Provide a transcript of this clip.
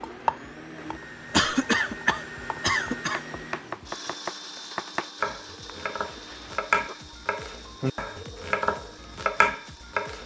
(no speech)